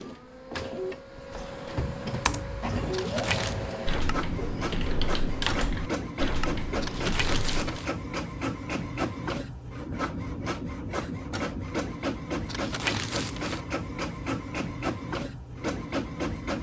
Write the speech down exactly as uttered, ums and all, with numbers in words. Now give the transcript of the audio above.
(no speech)